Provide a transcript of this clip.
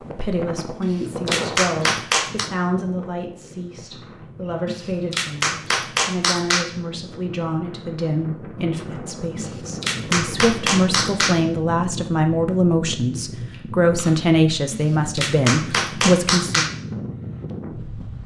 Pitiless poignancy was dulled. The sounds and the lights ceased. The lovers faded from it, and the gunner was mercifully drawn into the dim, infinite spaces. In the swift, merciful flame, the last of my mortal emotions, gross and tenacious they must have been, was consumed.